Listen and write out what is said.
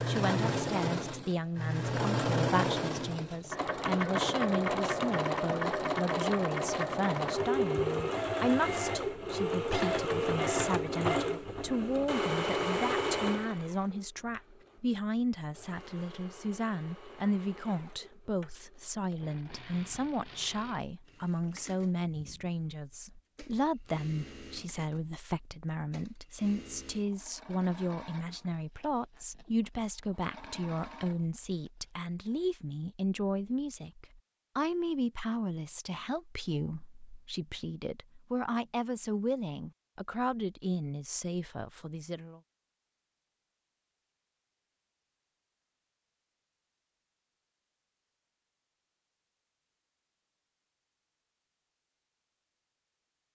She went upstairs to the young man's comfortable bachelor's chambers, and was shown into a small though luxuriously furnished dining room. "I must," she repeated with savage energy, "to warn him that man is on his track." Behind her sat little Suzanne and the Vicomte, both silent and somewhat shy among so many strangers. "Lud, then," she said with affected merriment, "since 'tis one of your imaginary plots, you'd best go back to your own seat and leave me enjoy the music." "I may be powerless to help you," she pleaded, "were I ever so willing." A crowded inn is safer for these little